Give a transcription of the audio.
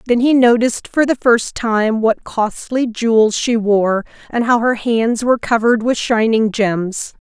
Then he noticed for the first time what costly jewels she wore and how her hands were covered with shining gems.